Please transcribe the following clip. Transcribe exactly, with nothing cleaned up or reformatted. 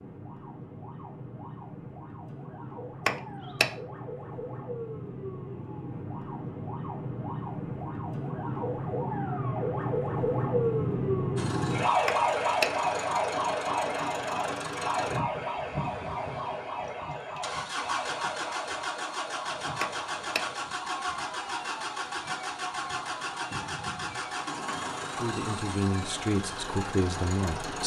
The intervening streets as quickly as the night.